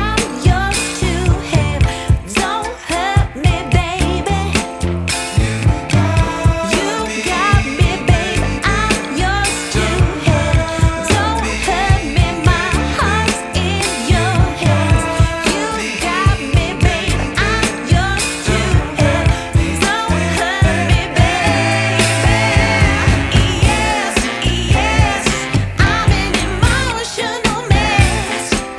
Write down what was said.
(no speech)